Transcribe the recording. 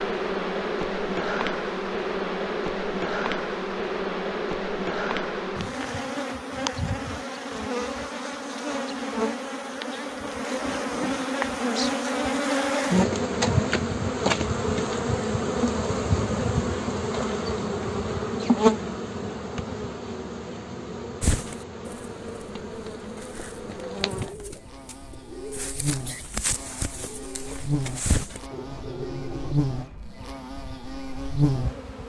(no speech)